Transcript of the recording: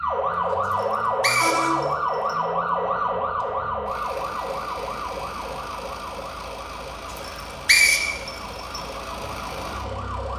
(no speech)